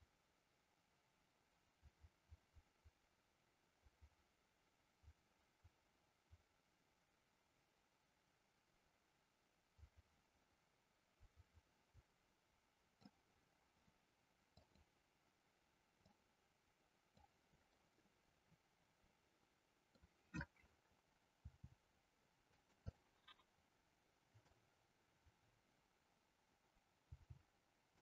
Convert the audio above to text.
(no speech)